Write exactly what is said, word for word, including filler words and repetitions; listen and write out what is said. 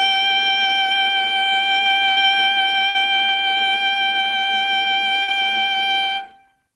(no speech)